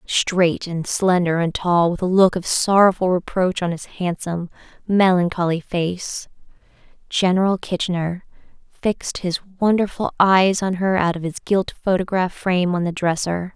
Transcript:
straight and slender and tall, with a look of sorrowful reproach on his handsome, melancholy face. General Kitchener fixed his wonderful eyes on her out of his gilt photograph frame on the dresser.